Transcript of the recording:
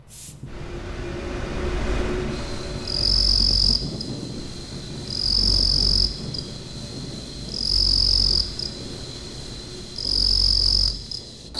(no speech)